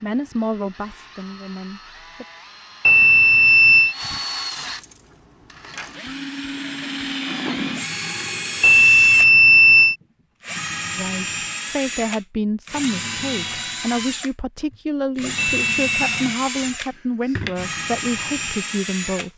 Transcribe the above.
Man is more robust than woman. But right. Say if there had been some mistake, and I wish you particularly to assure Captain Harville and Captain Wentworth that we hope to see them both.